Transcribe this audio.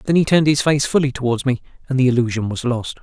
Then he turned his face fully towards me, and the illusion was lost.